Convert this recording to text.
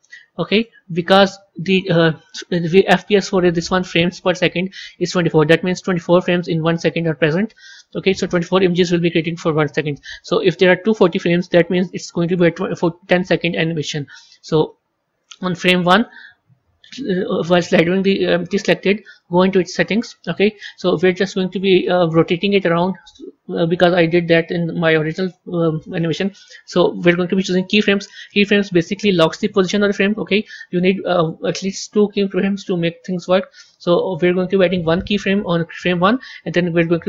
okay, because the FPS for this one frames per second is 24. That means 24 frames in 1 second are present. Okay, so 24 images will be creating for 1 second. So if there are 240 frames, that means it's going to be a 10-second animation. So on frame 1, while sliding the empty selected, go into its settings. Okay, so we're just going to be rotating it around because I did that in my original animation. So we're going to be choosing keyframes. Keyframes basically locks the position of the frame. Okay, you need at least 2 keyframes to make things work. So we're going to be adding 1 keyframe on frame 1, and then we're going to